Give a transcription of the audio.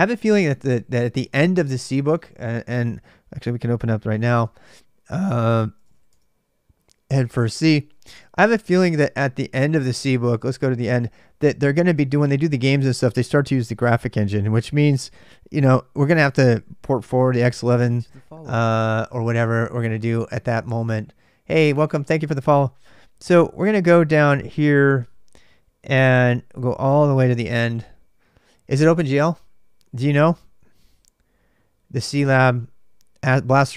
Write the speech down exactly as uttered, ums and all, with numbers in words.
I have a feeling that, the, that at the end of the C book, uh, and actually we can open up right now, uh, and for C, I have a feeling that at the end of the C book, let's go to the end, that they're going to be doing, when they do the games and stuff, they start to use the graphic engine, which means, you know, we're going to have to port forward the X eleven uh, or whatever we're going to do at that moment. Hey, welcome. Thank you for the follow. So we're going to go down here and go all the way to the end. Is it OpenGL? Do you know? The C Lab Blaster